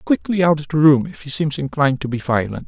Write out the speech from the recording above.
quickly out of the room if he seems inclined to be violent.